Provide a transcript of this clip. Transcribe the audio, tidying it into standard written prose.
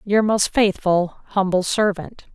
your most faithful, humble servant.